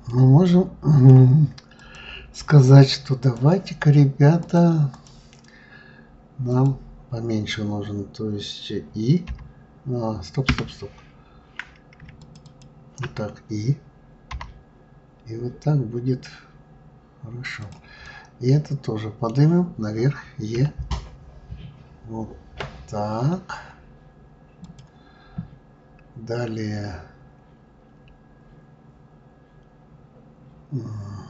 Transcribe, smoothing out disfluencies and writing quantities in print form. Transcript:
Мы можем сказать, что давайте-ка, ребята, нам поменьше нужен, то есть и... стоп. Вот так и вот так будет хорошо. И это тоже поднимем наверх Е. Вот так. Далее